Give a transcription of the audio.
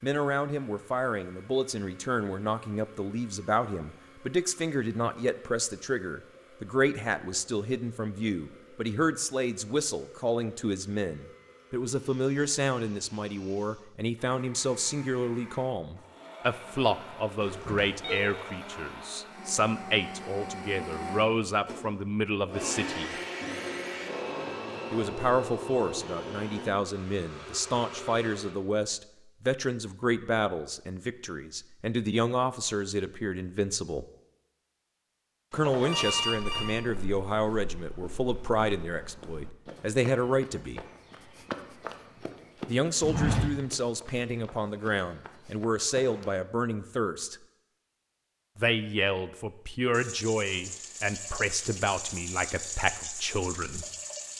Men around him were firing, and the bullets in return were knocking up the leaves about him, but Dick's finger did not yet press the trigger. The great hat was still hidden from view, but he heard Slade's whistle calling to his men. It was a familiar sound in this mighty war, and he found himself singularly calm. A flock of those great air creatures, some 8 altogether, rose up from the middle of the city. It was a powerful force, about 90,000 men, the staunch fighters of the West, veterans of great battles and victories, and to the young officers it appeared invincible. Colonel Winchester and the commander of the Ohio Regiment were full of pride in their exploit, as they had a right to be. The young soldiers threw themselves panting upon the ground, and were assailed by a burning thirst. They yelled for pure joy and pressed about me like a pack of children.